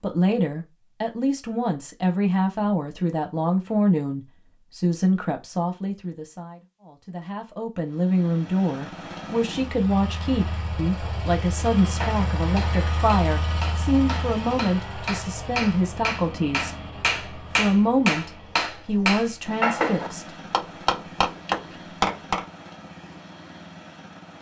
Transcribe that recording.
But later, at least once every half hour through that long forenoon, Susan crept softly through the side hall to the half open living room door, where she could watch Keith, who, like a sudden spark of electric fire, seemed for a moment to suspend his faculties. For a moment he was transfixed.